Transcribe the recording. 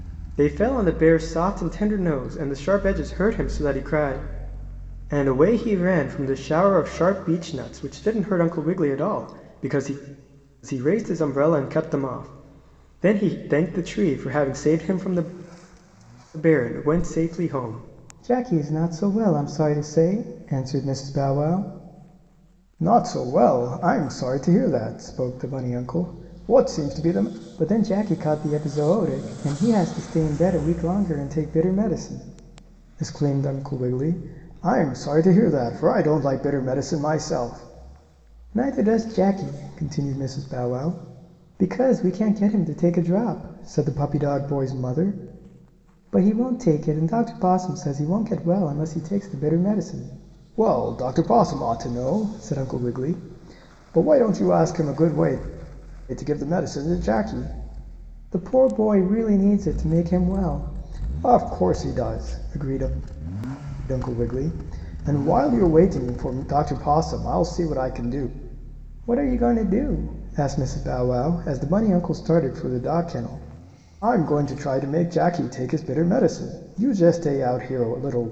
They fell on the bear's soft and tender nose, and the sharp edges hurt him so that he cried. And away he ran from the shower of sharp beechnuts, which didn't hurt Uncle Wiggily at all, because he raised his umbrella and kept them off. Then he thanked the tree for having saved him from the bear and went safely home. "Jackie is not so well, I'm sorry to say," answered Mrs. Bow Wow. "Not so well? I'm sorry to hear that," spoke the bunny uncle. "What seems to be the..." But then Jackie caught the epizootic, and he has to stay in bed a week longer and take bitter medicine, exclaimed Uncle Wiggily. "I'm sorry to hear that, for I don't like bitter medicine myself." "Neither does Jackie," continued Mrs. Bow Wow. "Because we can't get him to take a drop," said the puppy dog boy's mother. "But he won't take it, and Dr. Possum says he won't get well unless he takes the bitter medicine." "Well, Dr. Possum ought to know," said Uncle Wiggily. "But why don't you ask him a good way to give the medicine to Jackie?" "The poor boy really needs it to make him well." "Of course he does," agreed Uncle Wiggily. "And while you're waiting for Dr. Possum, I'll see what I can do." "What are you going to do?" asked Mrs. Bow Wow, as the bunny uncle started for the dog kennel. "I'm going to try to make Jackie take his bitter medicine. You just stay out here a little